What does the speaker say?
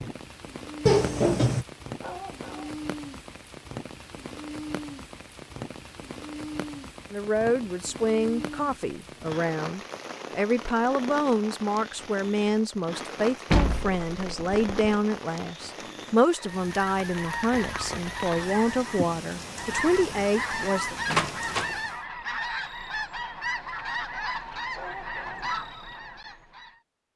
The road would swing coffee around. Every pile of bones marks where man's most faithful friend has laid down at last. Most of them died in the harness and for want of water. The 28th was